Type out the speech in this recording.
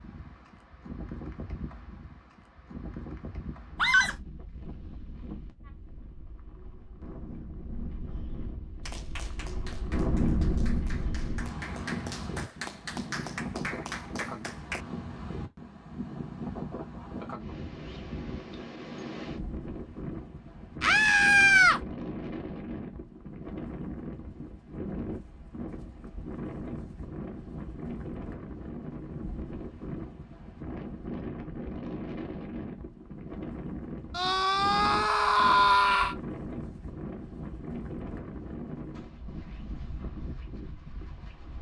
(no speech)